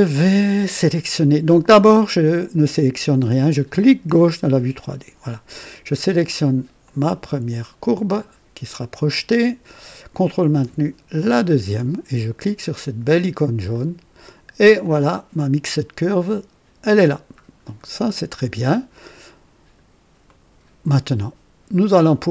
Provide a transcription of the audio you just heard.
Je vais sélectionner. Donc d'abord, je ne sélectionne rien. Je clique gauche dans la vue 3D. Voilà. Je sélectionne ma première courbe qui sera projetée. Contrôle maintenu, la deuxième. Et je clique sur cette belle icône jaune. Et voilà, ma mixed curve, elle est là. Donc ça, c'est très bien. Maintenant, nous allons